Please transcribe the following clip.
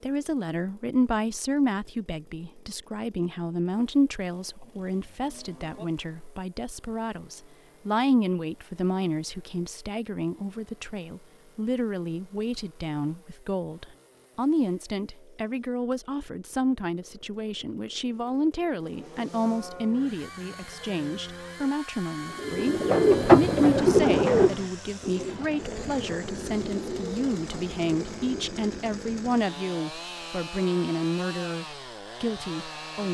There is a letter written by Sir Matthew Begbie describing how the mountain trails were infested that winter by desperados, lying in wait for the miners who came staggering over the trail, literally weighted down with gold. On the instant, every girl was offered some kind of situation which she voluntarily and almost immediately exchanged for matrimony. Permit me to say that it would give me great pleasure to sentence you to be hanged, each and every one of you, for bringing in a murderer, guilty